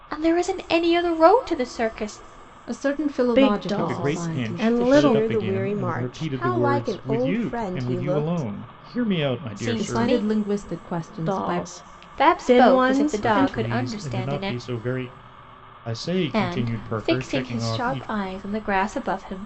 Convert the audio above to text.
And there isn't any other road to the circus. A certain philological society and little the weary march. How like an old friend he looked. Alone. Hear me out, my dear sir. Decided linguistic questions. Dolls. That spoke as if the dog could understand in it. So very... I say, continued Parker, fixing his sharp eyes on the grass above him,